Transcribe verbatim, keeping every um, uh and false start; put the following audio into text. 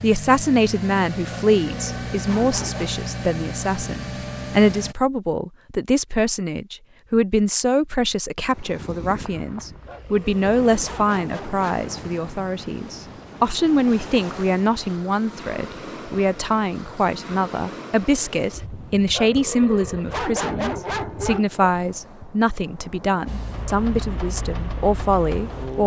The assassinated man who flees is more suspicious than the assassin, and it is probable that this personage, who had been so precious a capture for the ruffians, would be no less fine a prize for the authorities. Often when we think we are knotting one thread, we are tying quite another. A biscuit, in the shady symbolism of prisons, signifies nothing to be done, some bit of wisdom or folly, or